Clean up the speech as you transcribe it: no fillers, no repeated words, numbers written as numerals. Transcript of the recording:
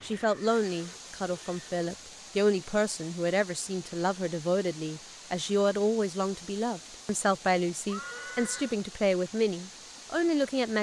She felt lonely, cut off from Philip, the only person who had ever seemed to love her devotedly, as she had always longed to be loved. Himself by Lucy, and stooping to play with Minnie, only looking at